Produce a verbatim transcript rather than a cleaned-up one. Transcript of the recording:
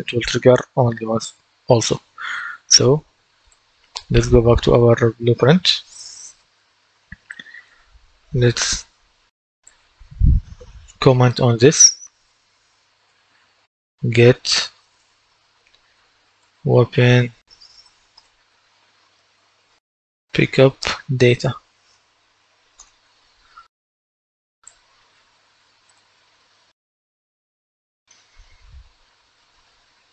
it will trigger on yours also. So let's go back to our blueprint. Let's comment on this. Get weapon pickup data.